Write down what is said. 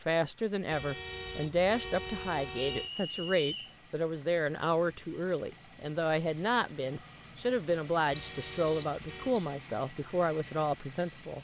faster than ever, and dashed up to Highgate at such a rate that I was there an hour too early, and though I had not been, should have been obliged to stroll about to cool myself before I was at all presentable.